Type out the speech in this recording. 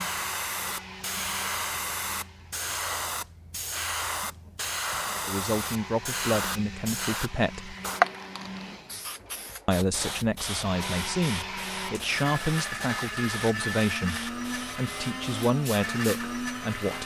The resulting drop of blood in the chemical pipette. As such an exercise may seem, it sharpens the faculties of observation and teaches one where to look and what